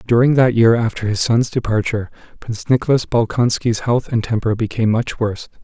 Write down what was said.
During that year after his son's departure, Prince Nicholas Bolkonsky's health and temper became much worse.